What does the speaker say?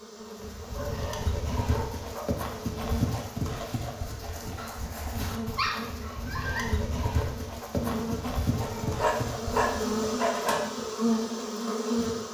(no speech)